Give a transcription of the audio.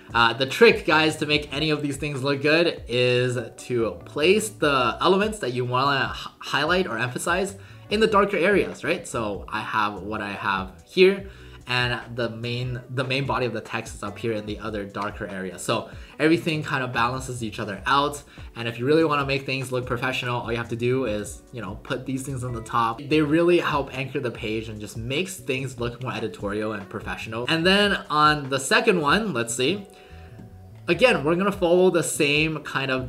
The trick, guys, to make any of these things look good is to place the elements that you want to highlight or emphasize in the darker areas, right? So I have what I have here, and the main body of the text is up here in the other darker area. So everything kind of balances each other out. And if you really want to make things look professional, all you have to do is, you know, put these things on the top. They really help anchor the page and just makes things look more editorial and professional. And then on the second one, let's see. Again, we're gonna follow the same kind of